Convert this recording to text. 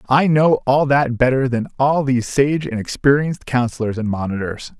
I know all that better than all these sage and experienced counselors and monitors.